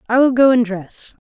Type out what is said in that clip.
I will go and dress.